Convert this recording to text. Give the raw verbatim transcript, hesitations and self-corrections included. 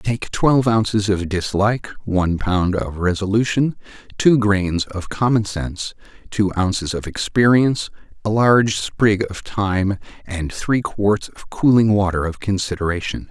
Take twelve ounces of dislike, one pound of resolution, two grains of common sense, two ounces of experience, a large sprig of thyme, and three quarts of cooling water of consideration.